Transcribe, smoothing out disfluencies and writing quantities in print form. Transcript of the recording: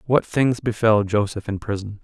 What things befell Joseph in prison?